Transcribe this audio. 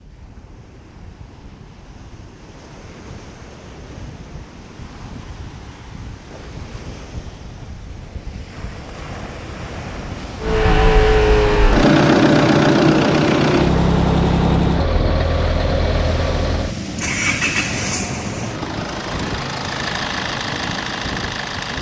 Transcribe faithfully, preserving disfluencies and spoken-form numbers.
(no speech)